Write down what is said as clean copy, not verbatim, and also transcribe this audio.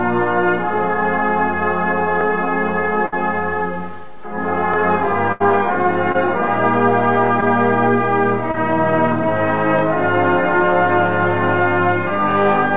(no speech)